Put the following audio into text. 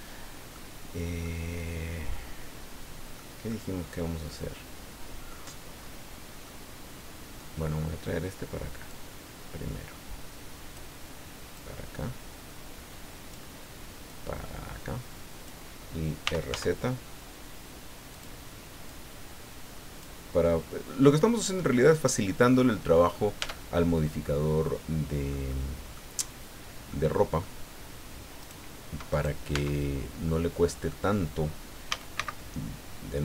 ¿Qué dijimos que vamos a hacer? Bueno, voy a traer este para acá primero, para acá y RZ. Lo que estamos haciendo en realidad es facilitándole el trabajo al modificador de ropa, para que no le cueste tanto